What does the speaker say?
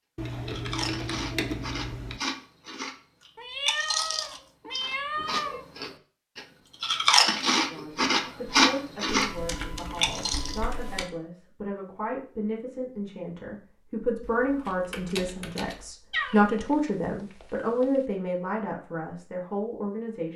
Not of Eblis, but of a quite beneficent enchanter, who puts burning hearts into his subjects, not to torture them, but only that they may light up for us their whole organization